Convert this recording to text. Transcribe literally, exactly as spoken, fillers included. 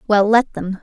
Well, let them.